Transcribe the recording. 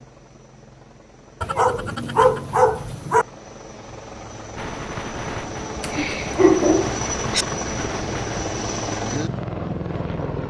(no speech)